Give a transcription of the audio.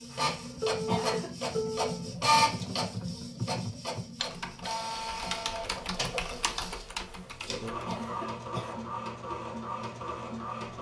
(no speech)